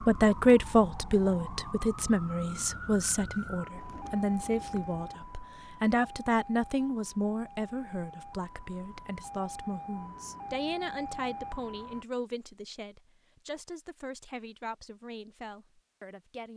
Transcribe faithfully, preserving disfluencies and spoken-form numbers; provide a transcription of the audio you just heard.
But that great vault below it, with its memories, was set in order, and then safely walled up, and after that nothing was more ever heard of Blackbeard and his lost Mohoons. Diana untied the pony and drove into the shed, just as the first heavy drops of rain fell. Of getting